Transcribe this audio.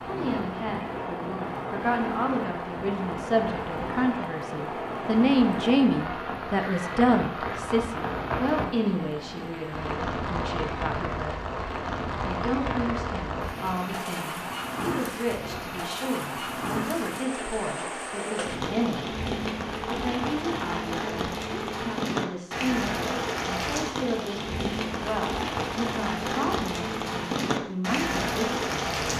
William had, forgotten all about the original subject of the controversy, the name Jamie, that was dumb, sissy. Well, anyway, she reiterated when she had got her breath. I don't understand all the same. He was rich, to be sure, and so were his boys, but it was genuine. But I didn't argue with this scheme, and wholesale distribution well, because I thought he might have